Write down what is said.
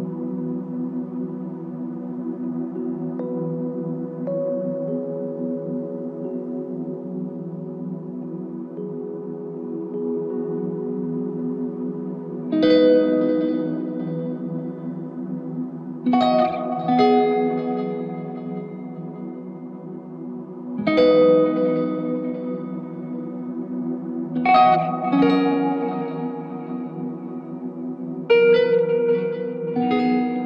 (no speech)